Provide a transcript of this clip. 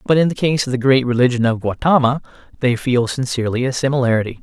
But in the case of the great religion of Gautama, they feel sincerely a similarity.